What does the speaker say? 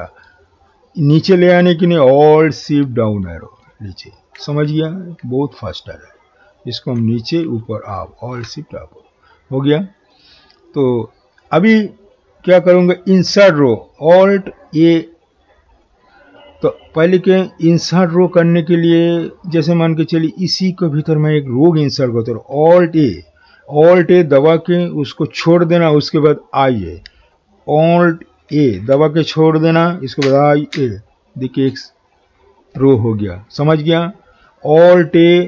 नीचे ले आने के लिए ऑल्ट शिफ्ट डाउन एरो नीचे, समझ गया, बहुत फास्टर है। इसको हम नीचे ऊपर आप, ऑल्ट शिफ्ट आप, हो गया। तो अभी क्या करूँगा, इंसर्ट रो, ऑल्ट ए। तो पहले क्या इंसर्ट रो करने के लिए, जैसे मान के चलिए इसी के भीतर मैं एक रो इंसर्ट करता हूँ, ऑल्ट ए दबा के उसको छोड़ देना, उसके बाद आई ए, ऑल्ट ए दबा के छोड़ देना, इसके बाद आई ए, देखिए एक रो हो गया, समझ गया। ऑल्ट ए